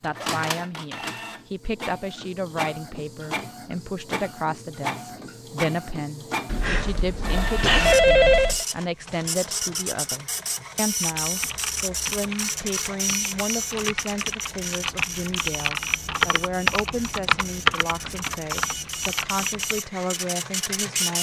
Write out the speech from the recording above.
That's why I'm here. He picked up a sheet of writing paper and pushed it across the desk. Then a pen, which he dipped into the ink and extended it to the other. And now, those slim, tapering, wonderfully sensitive fingers of Jimmy Dale that were an open sesame to locks and say, subconsciously telegraphing to his mind